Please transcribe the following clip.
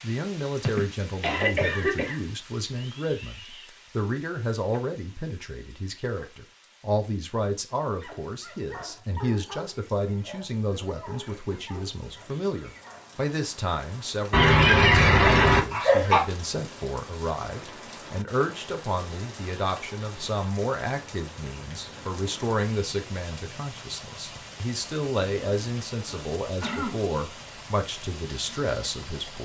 The young military gentleman we have introduced was named Redmond. The reader has already penetrated his character. All these rights are, of course, his, and he is justified in choosing those weapons with which he is most familiar. By this time several of the military operatives who had been sent for arrived, and urged upon me the adoption of some more active means for restoring the sick man to consciousness. He still lay as insensible as before, much to the distress of his poor